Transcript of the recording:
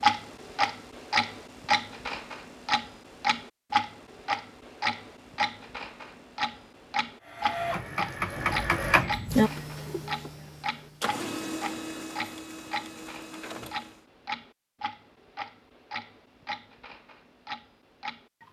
(no speech)